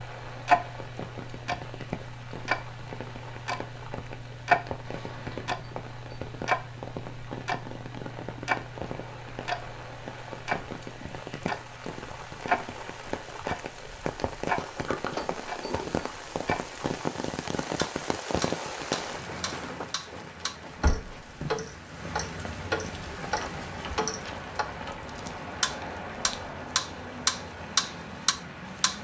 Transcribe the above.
(no speech)